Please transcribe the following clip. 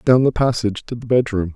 down the passage to the bedroom.